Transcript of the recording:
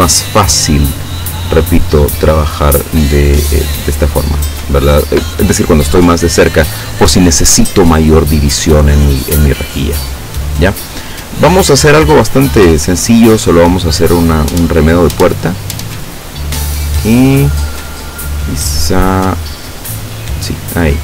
más fácil, repito, trabajar de esta forma, ¿verdad? Es decir, cuando estoy más de cerca o si necesito mayor división en mi rejilla, ¿ya? Vamos a hacer algo bastante sencillo, solo vamos a hacer un remedo de puerta y quizá, sí, ahí.